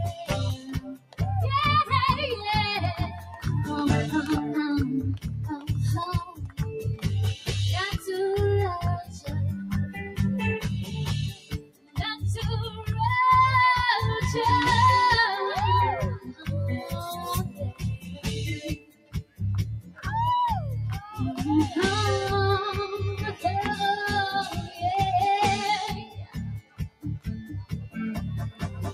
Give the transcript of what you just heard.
(no speech)